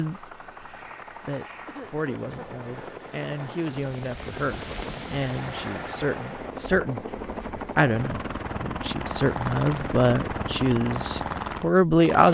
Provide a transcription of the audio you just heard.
that 40 wasn't old, and he was young enough for her, and she was certain. I don't know what she was certain of, but she was horribly